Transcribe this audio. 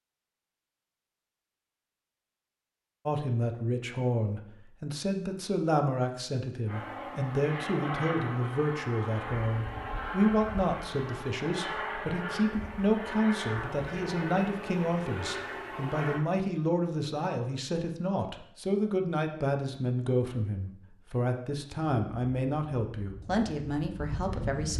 brought him that rich horn, and said that Sir Lamorak scented him, and thereto he told him the virtue of that horn. We wot not, said the fishers, but he keepeth no counsel but that he is a knight of King Arthur's, and by the mighty lord of this isle he setteth not. So the good knight bade his men go from him, for at this time I may not help you. Plenty of money for help of every sort.